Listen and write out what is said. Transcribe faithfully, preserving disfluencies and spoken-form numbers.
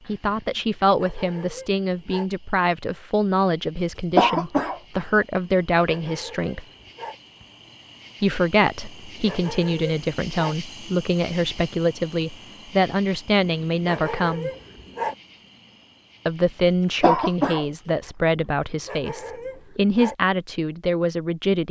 He thought that she felt with him the sting of being deprived of full knowledge of his condition, the hurt of their doubting his strength. "You forget," he continued in a different tone, looking at her speculatively, "that understanding may never come." Of the thin, choking haze that spread about his face. In his attitude there was a rigidity